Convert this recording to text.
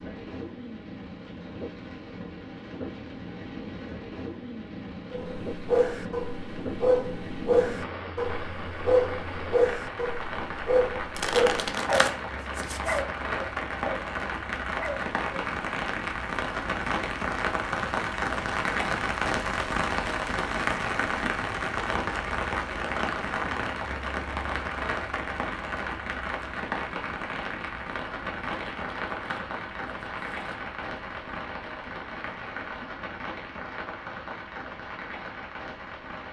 (no speech)